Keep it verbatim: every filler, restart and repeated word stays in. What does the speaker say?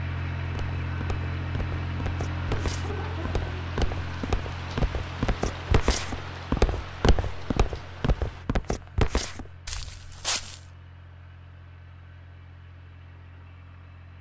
(no speech)